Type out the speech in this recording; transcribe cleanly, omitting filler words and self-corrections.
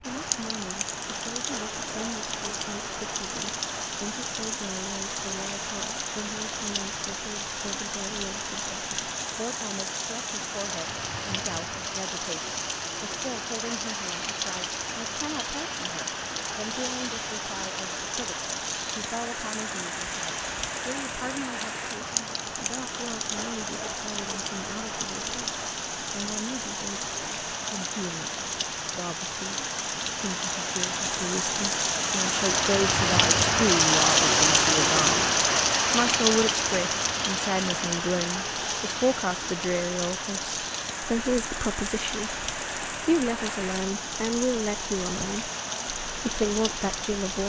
This morning, the baby was attended to hospital and he told my wife to let her and her parents for the burial together. Orphan was struck his forehead and gout vegetated, but still holding her hand, he cried, "I cannot person her." Then feeling this reply as pitiful, he fell upon his knees and said, "Will you pardon my hesitation? That girl can only be declared and seen out of the church, and I need you both to heal me." Robinson, thinking he feels the whiskey, and take Dave to that extreme rather than to his arm. My soul would express in sadness and gloom, was forecast the dreary office. So here's the proposition. You let us alone, and we'll let you alone. If they want that Jill of